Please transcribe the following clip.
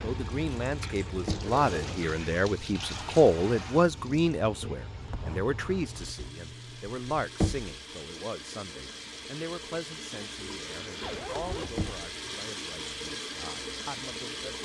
Though the green landscape was blotted here and there with heaps of coal, it was green elsewhere, and there were trees to see, and there were larks singing, though it was Sunday, and there were pleasant scents in the air, and all was overarched by a bright blue sky.